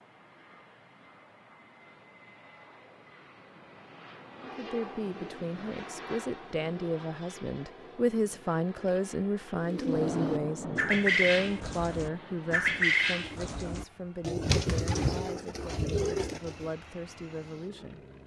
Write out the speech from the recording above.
What could there be between her exquisite dandy of a husband, with his fine clothes and refined lazy ways, and the daring plotter who rescued French victims from beneath the glaring eyes of the leaders of a bloodthirsty revolution?